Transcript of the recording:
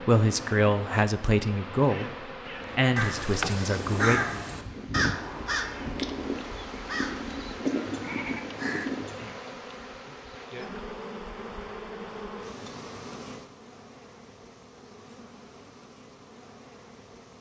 Well, his grill has a plating of gold, and his twistings are great.